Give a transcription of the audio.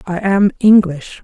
I am English.